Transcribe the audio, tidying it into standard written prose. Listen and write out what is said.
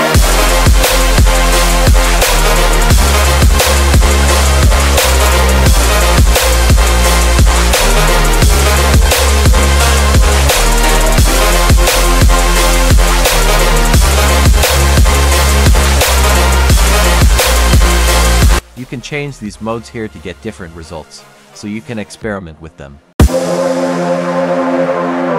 You can change these modes here to get different results, so you can experiment with them.